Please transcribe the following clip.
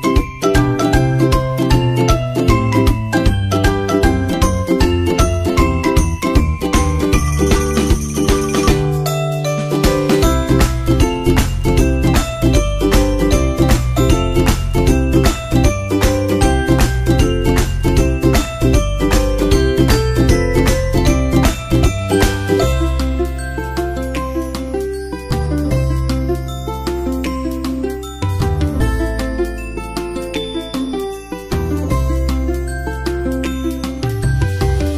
(no speech)